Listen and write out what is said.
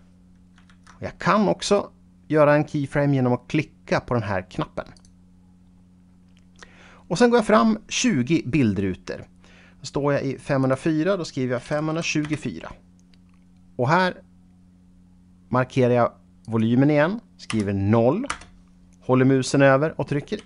Jag kan också göra en keyframe genom att klicka på den här knappen. Och sen går jag fram 20 bildrutor. Då står jag i 504, då skriver jag 524. Och här markerar jag volymen igen, skriver 0, håller musen över och trycker